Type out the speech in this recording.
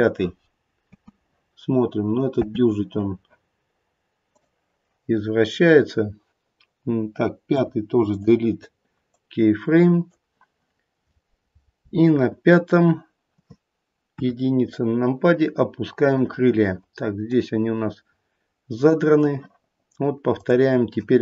5. Смотрим, ну этот дюжить он извращается. Так, 5 тоже delete keyframe. И на 5 единице на нампаде опускаем крылья. Так, здесь они у нас задраны. Вот повторяем теперь.